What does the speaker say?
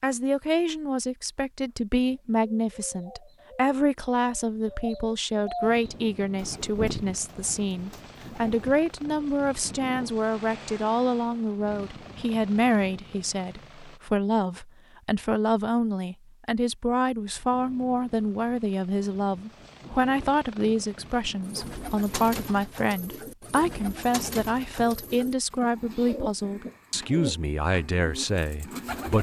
as the occasion was expected to be magnificent. Every class of the people showed great eagerness to witness the scene, and a great number of stands were erected all along the road. He had married, he said, for love, and for love only, and his bride was far more than worthy of his love. When I thought of these expressions on the part of my friend, I confess that I felt indescribably puzzled. Excuse me, I dare say, but